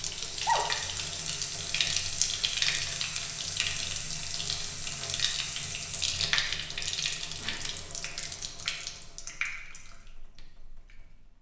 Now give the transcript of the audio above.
(no speech)